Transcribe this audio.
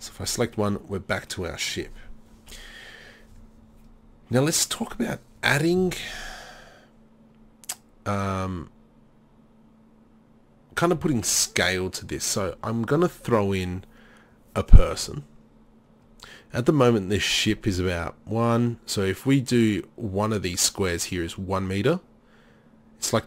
So if I select one, we're back to our ship. Now let's talk about adding kind of putting scale to this. So I'm going to throw in a person. At the moment this ship is about 1, so if we do one of these squares here is 1 meter, it's like